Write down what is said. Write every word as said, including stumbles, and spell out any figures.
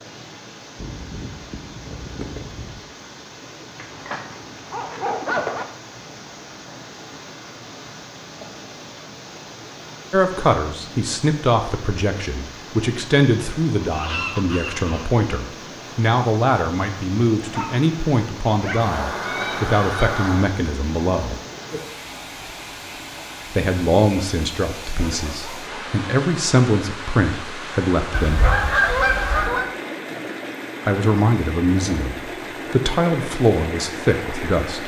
With a pair of cutters, he snipped off the projection, which extended through the dial from the external pointer. Now the latter might be moved to any point upon the dial without affecting the mechanism below. They had long since dropped to pieces, and every semblance of print had left them. I was reminded of a museum. The tiled floor was thick with dust.